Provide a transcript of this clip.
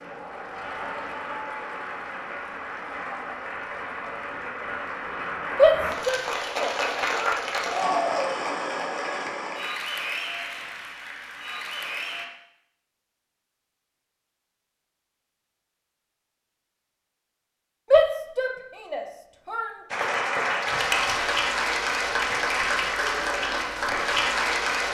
(no speech)